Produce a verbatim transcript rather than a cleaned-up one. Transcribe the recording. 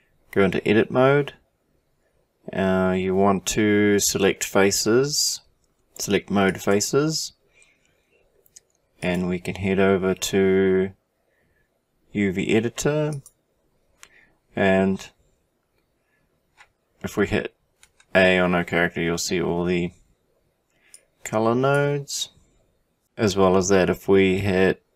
Go into edit mode. Uh, you want to select faces, select mode faces, and we can head over to U V editor, and if we hit A on our character, you'll see all the color nodes, as well as that if we hit